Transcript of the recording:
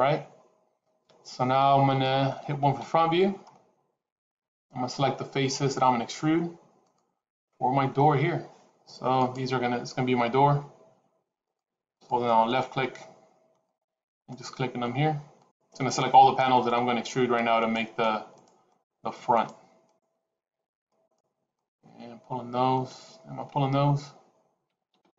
right? So now I'm gonna hit one for front view. I'm gonna select the faces that I'm gonna extrude for my door here. So these are it's gonna be my door. So then I'll left click and just click on them here. It's gonna select all the panels that I'm gonna extrude right now to make the front. And pulling those. Am I pulling those?